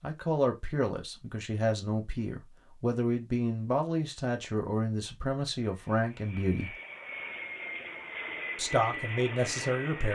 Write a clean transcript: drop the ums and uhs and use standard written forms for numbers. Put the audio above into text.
I call her peerless because she has no peer, whether it be in bodily stature or in the supremacy of rank and beauty. Stock and made necessary repairs.